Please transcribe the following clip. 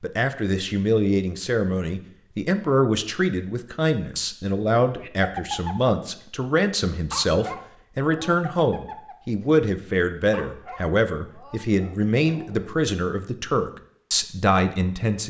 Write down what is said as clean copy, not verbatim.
But after this humiliating ceremony, the emperor was treated with kindness and allowed, after some months, to ransom himself and return home. He would have fared better, however, if he had remained the prisoner of the Turk. Died in 1060.